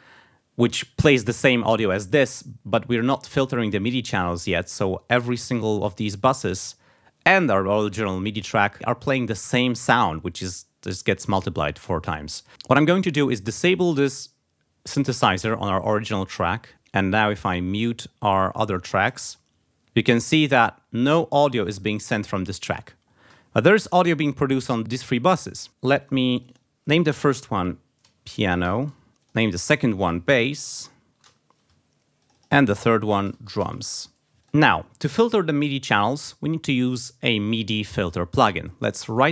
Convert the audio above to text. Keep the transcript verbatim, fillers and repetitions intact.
which plays the same audio as this, but we're not filtering the MIDI channels yet. So every single of these buses and our original MIDI track are playing the same sound, which is this gets multiplied four times. What I'm going to do is disable this synthesizer on our original track. And now if I mute our other tracks, you can see that no audio is being sent from this track. But there's audio being produced on these three buses. Let me name the first one piano, name the second one bass, and the third one drums. Now, to filter the MIDI channels, we need to use a MIDI filter plugin. Let's right